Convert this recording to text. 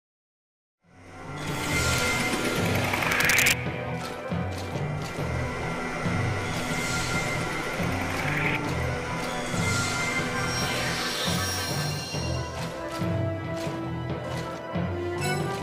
(no speech)